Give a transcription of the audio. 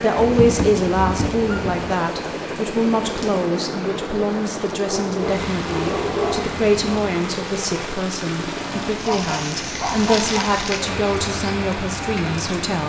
There always is a last point like that, which will not close and which prolongs the dressings indefinitely, to the great annoyance of the sick person, beforehand, and thus you had but to go to San Lucas Streams Hotel